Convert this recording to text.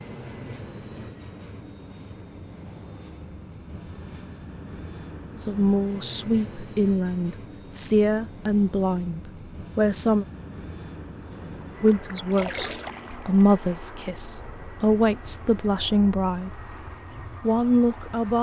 Of moor sweep inland, sere and blind, Where summer's winter's worst, a mother's kiss Awaits the blushing bride. One look above